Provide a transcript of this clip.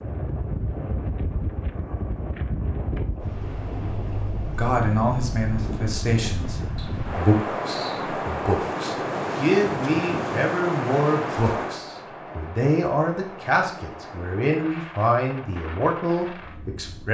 God in all his manifestations. Books, books. Give me ever more books, for they are the caskets wherein we find the immortal expression